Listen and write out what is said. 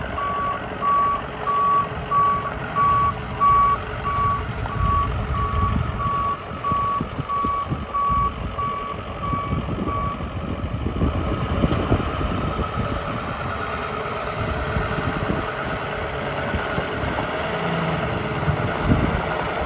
(no speech)